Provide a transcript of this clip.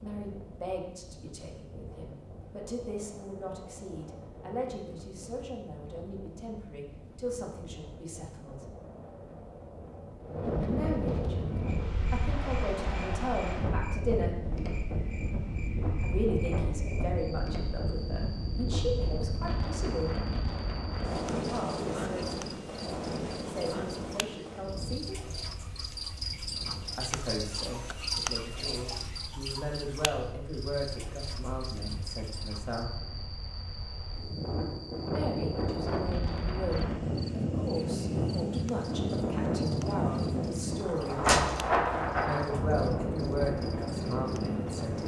Mary begged to be taken with him, but did this and would not accede, alleging that his sojourn there would only be temporary till something should be settled. "No, Lady Junker, I think I'll go to the hotel and come back to dinner. I really think he's very much in love with her, and she behaves quite possible. Well, says Mr. Poe should come and see him." "I suppose so," said Lady George. She remembered well every word that Gus Mildmay had said to herself. Mary, which was alone in the room, of course, thought much of Captain Darrell and his story. Remembered well every word that Gus Mildmay had said to